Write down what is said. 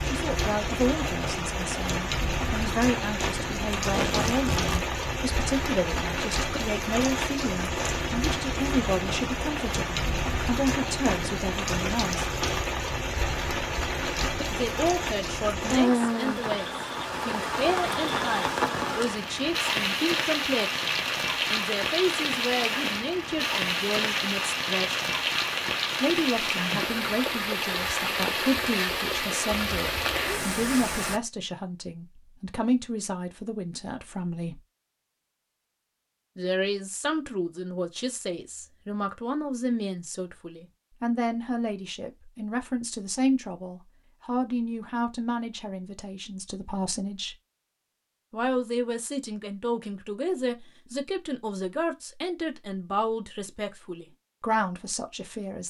She thought well of all persons concerned, and was very anxious to behave well by everyone, was particularly anxious to create no ill feeling, and wished that everybody should be comfortable, and on good terms with everybody else. They all had short necks and legs, pink hair and eyes, rosy cheeks and pink complexion, and their faces were good-natured and jolly in expression. Lady Lufton had been greatly rejoiced at that good deed which her son did in giving up his Leicestershire hunting and coming to reside for the winter at Framley. "There is some truth in what she says," remarked one of the men thoughtfully. And then her ladyship, in reference to the same trouble, hardly knew how to manage her invitations to the parsonage. While they were sitting and talking together, the captain of the guards entered and bowed respectfully. Ground for such a fear as